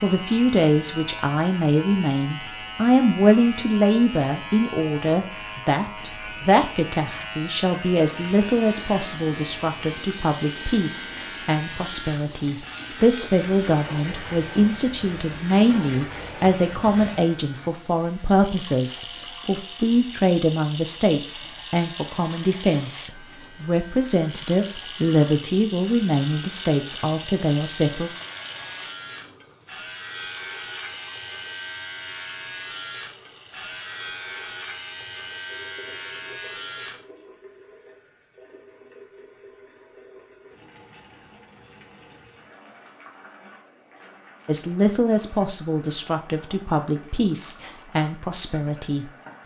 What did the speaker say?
For the few days which I may remain, I am willing to labour in order that catastrophe shall be as little as possible disruptive to public peace and prosperity. This federal government was instituted mainly as a common agent for foreign purposes, for free trade among the states, and for common defense. Representative liberty will remain in the states after they are settled. As little as possible disruptive to public peace and prosperity.